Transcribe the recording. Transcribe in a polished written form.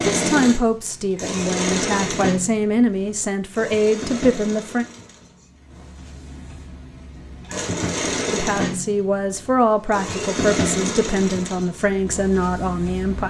This time Pope Stephen, when attacked by the same enemy, sent for aid to Pippin the Frank. The papacy was, for all practical purposes, dependent on the Franks and not on the Empire.